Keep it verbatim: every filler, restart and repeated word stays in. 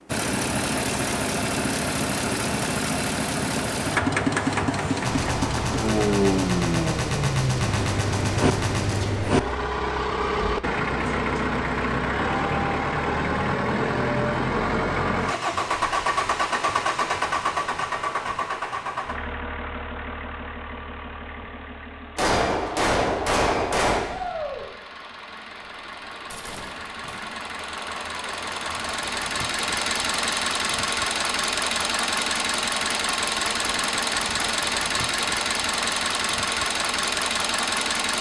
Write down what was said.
(no speech)